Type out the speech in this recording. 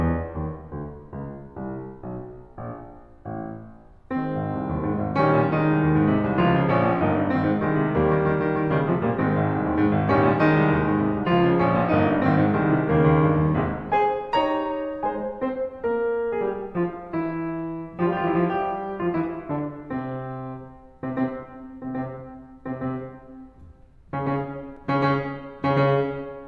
(no speech)